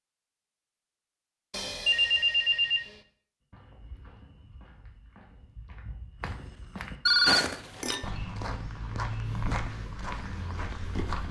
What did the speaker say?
(no speech)